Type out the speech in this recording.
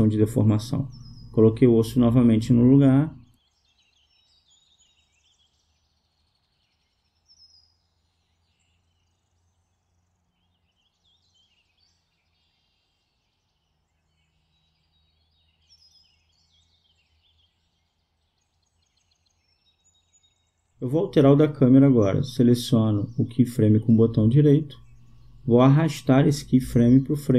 de deformação. Coloquei o osso novamente no lugar. Eu vou alterar o da câmera agora. Seleciono o keyframe com o botão direito. Vou arrastar esse keyframe para o frame